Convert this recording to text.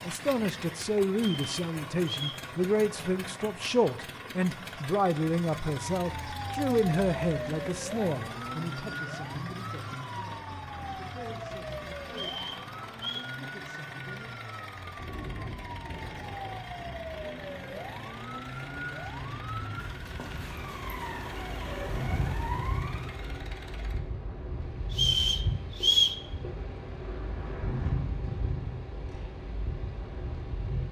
Astonished at so rude a salutation, the great Sphinx stopped short, and, bridling up herself, drew in her head like a snail when he touches something with a deck.